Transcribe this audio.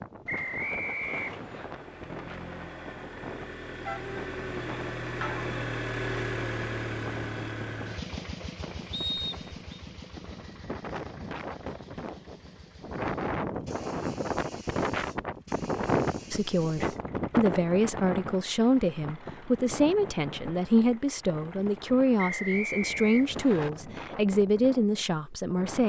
Secured the various articles shown to him with the same attention that he had bestowed on the curiosities and strange tools exhibited in the shops at Marseilles.